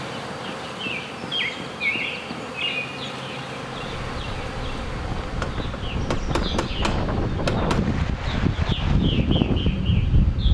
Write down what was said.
(no speech)